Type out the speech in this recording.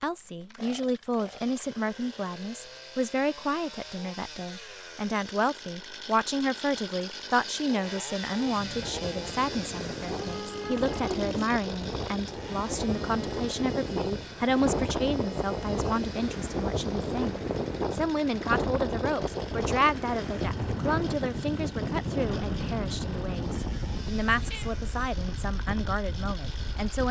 Elsie, usually full of innocent mirth and gladness, was very quiet at dinner that day, and Aunt Wealthy, watching her furtively, thought she noticed an unwonted shade of sadness on the fair face. He looked at her admiringly, and, lost in the contemplation of her beauty, had almost betrayed himself by his want of interest in what she was saying. Some women caught hold of the ropes, were dragged out of their depth, clung till their fingers were cut through, and perished in the waves. Then the masks slip aside in some unguarded moment, and so